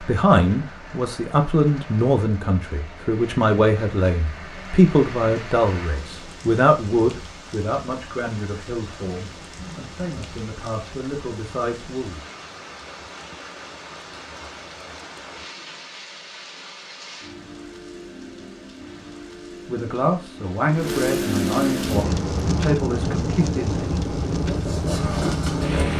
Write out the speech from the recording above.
Behind was the upland northern country through which my way had lain, peopled by a dull race, without wood, without much grandeur of hill form, and famous in the past for little besides wool. With a glass, a wang of bread and an iron pot, the table is completely laid.